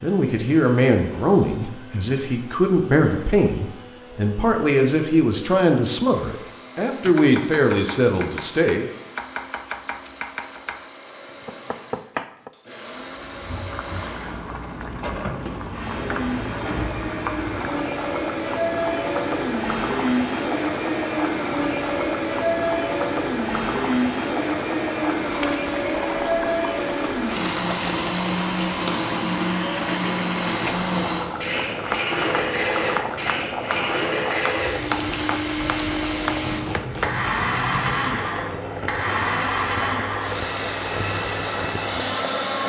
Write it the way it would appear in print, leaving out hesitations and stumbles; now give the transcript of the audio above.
Then we could hear a man groaning as if he couldn't bear the pain, and partly as if he was trying to smother it. After we'd fairly settled to stay,